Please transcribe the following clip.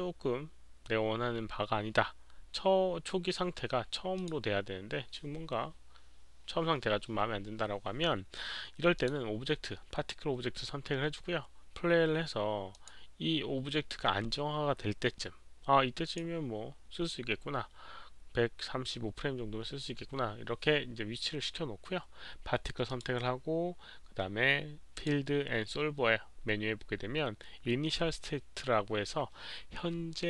조금 내가 원하는 바가 아니다. 초기 상태가 처음으로 돼야 되는데 지금 뭔가 처음 상태가 좀 마음에 안 든다라고 하면 이럴 때는 오브젝트, 파티클 오브젝트 선택을 해주고요. 플레이를 해서 이 오브젝트가 안정화가 될 때쯤, 이때쯤이면 뭐 쓸 수 있겠구나, 135프레임 정도면 쓸 수 있겠구나, 이렇게 이제 위치를 시켜 놓고요. 파티클 선택을 하고 그 다음에 필드 앤 솔버에 메뉴에 보게 되면 이니셜 스테이트라고 해서 현재